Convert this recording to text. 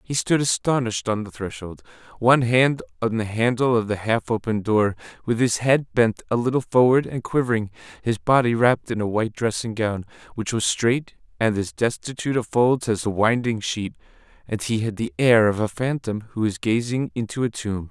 He stood astonished on the threshold, one hand on the handle of the half-open door, with his head bent a little forward and quivering, his body wrapped in a white dressing gown, which was straight and as destitute of folds as a winding sheet, and he had the air of a phantom who is gazing into a tomb.